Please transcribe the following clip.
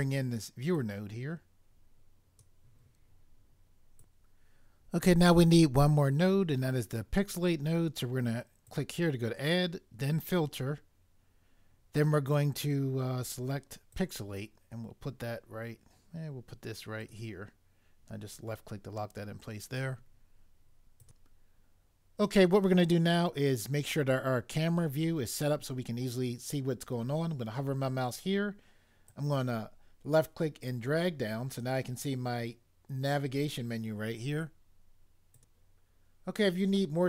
bring in this viewer node here. Okay, now we need one more node, and that is the pixelate node. So we're going to click here to go to add, then filter. Then we're going to select pixelate, and we'll put that right. We'll put this right here. I just left click to lock that in place there. Okay, what we're going to do now is make sure that our camera view is set up so we can easily see what's going on. I'm going to hover my mouse here. I'm going to left click and drag down. So now I can see my navigation menu right here. Okay, if you need more